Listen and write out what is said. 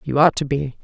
You ought to be.